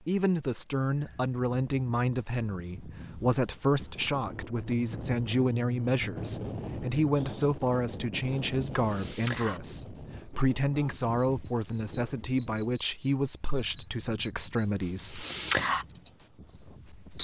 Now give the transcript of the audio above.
Even the stern, unrelenting mind of Henry was at first shocked with these sanguinary measures, and he went so far as to change his garb and dress, pretending sorrow for the necessity by which he was pushed to such extremities.